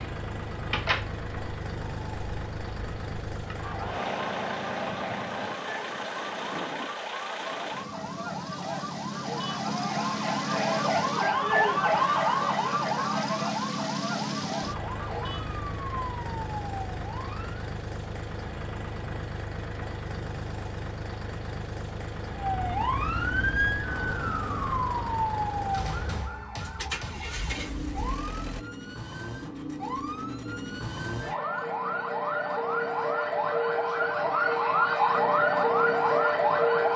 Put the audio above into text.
(no speech)